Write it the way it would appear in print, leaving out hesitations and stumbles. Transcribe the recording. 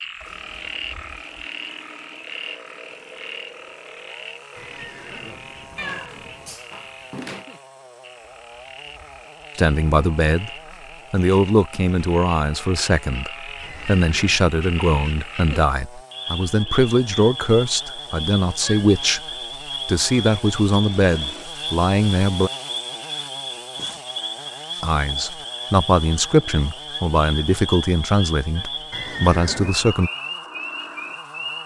Standing by the bed, and the old look came into her eyes for a second, and then she shuddered and groaned and died. I was then privileged or cursed, I dare not say which, to see that which was on the bed, lying there eyes, not by the inscription, or by any difficulty in translating it, but as to the